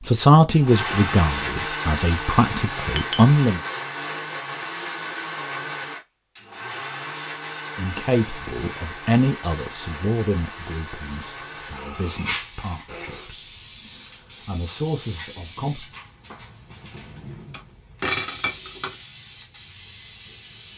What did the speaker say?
Society was regarded as a practically unlimited, incapable of any other subordinate groupings or business partnerships, and the sources of competition